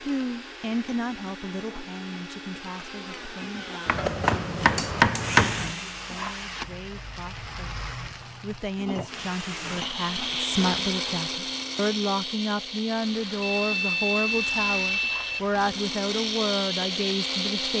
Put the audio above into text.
Anne could not help a little pang when she contrasted with plain black, gray cloth coat with Diana's jaunty fur cap and smart little jacket. Lord locking up the under door of the horrible tower, whereat without a word I gazed into the face